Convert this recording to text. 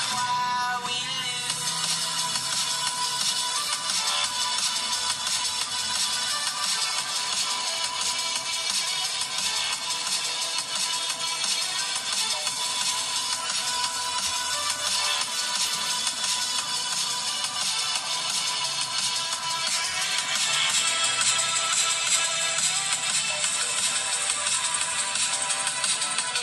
(no speech)